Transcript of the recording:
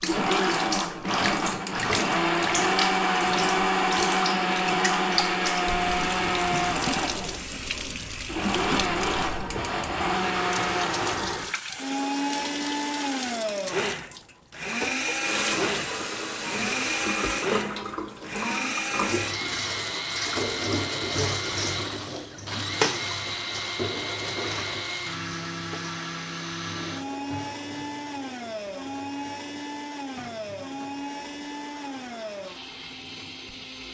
(no speech)